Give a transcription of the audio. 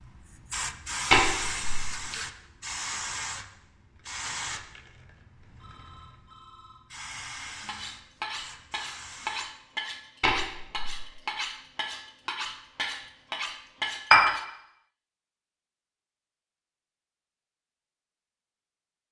(no speech)